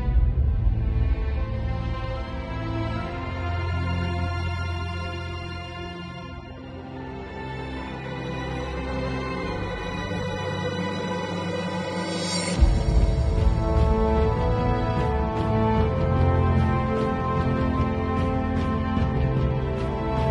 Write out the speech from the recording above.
(no speech)